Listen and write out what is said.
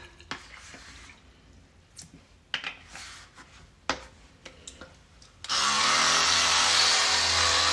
(no speech)